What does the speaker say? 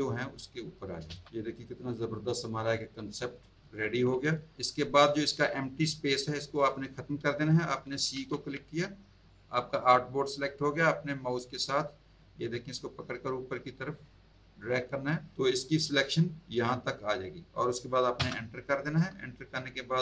जो है उसके ऊपर आ जाए। ये देखिए कितना ज़बरदस्त हमारा एक कंसेप्ट रेडी हो गया। इसके बाद जो इसका एम्प्टी स्पेस है इसको आपने ख़त्म कर देना है। आपने सी को क्लिक किया, आपका आर्टबोर्ड सेलेक्ट हो गया। आपने माउस के साथ ये देखिए इसको पकड़कर ऊपर की तरफ ड्रैग करना है तो इसकी सिलेक्शन यहाँ तक आ जाएगी और उसके बाद आपने एंटर कर देना है। एंटर करने के बाद